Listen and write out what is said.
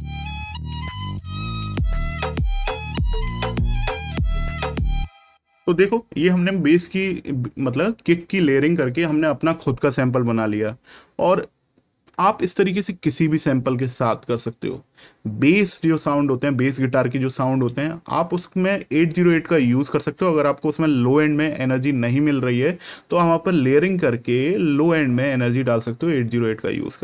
तो देखो ये हमने बेस की मतलब किक की लेयरिंग करके हमने अपना खुद का सैंपल बना लिया, और आप इस तरीके से किसी भी सैंपल के साथ कर सकते हो। बेस जो साउंड होते हैं, बेस गिटार के जो साउंड होते हैं, आप उसमें 808 का यूज़ कर सकते हो। अगर आपको उसमें लो एंड में एनर्जी नहीं मिल रही है तो हम वहाँ पर लेयरिंग करके लो एंड में एनर्जी डाल सकते हो 808 का यूज़